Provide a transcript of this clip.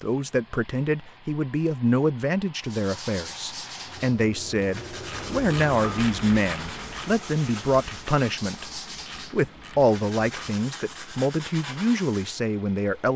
those that pretended he would be of no advantage to their affairs. And they said, Where now are these men? Let them be brought to punishment, with all the like things that multitudes usually say when they are